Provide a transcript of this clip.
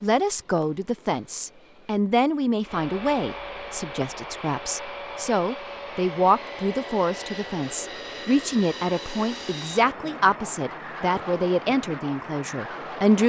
"Let us go to the fence, and then we may find a way," suggested Scraps. So they walked through the forest to the fence, reaching it at a point exactly opposite that where they had entered the enclosure. And